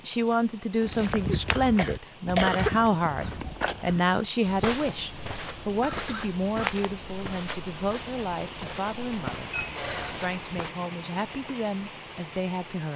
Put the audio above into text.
She wanted to do something splendid, no matter how hard, and now she had a wish. For what could be more beautiful than to devote her life to father and mother, trying to make home as happy to them as they had to her.